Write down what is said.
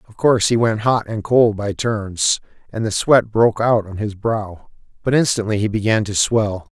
Of course, he went hot and cold by turns, and the sweat broke out on his brow. But instantly he began to swell.